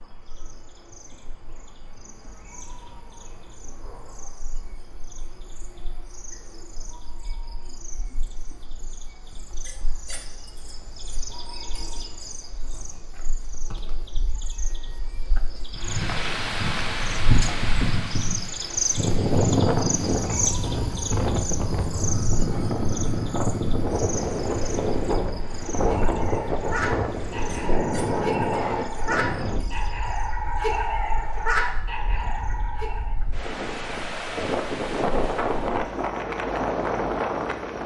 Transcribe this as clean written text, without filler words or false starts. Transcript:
(no speech)